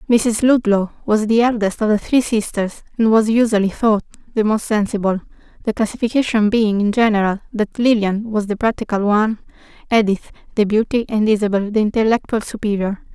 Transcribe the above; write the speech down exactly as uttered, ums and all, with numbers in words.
Missus Ludlow was the eldest of the three sisters and was usually thought the most sensible, the classification being in general that Lillian was the practical one, Edith the beauty and Isabel the intellectual superior.